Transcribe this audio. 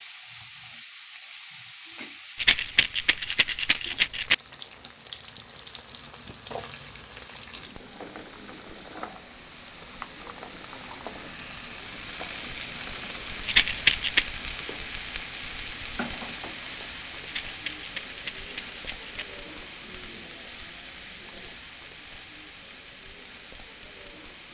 (no speech)